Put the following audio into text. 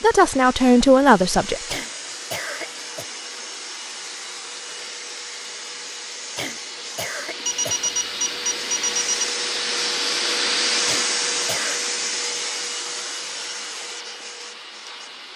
Let us now turn to another subject.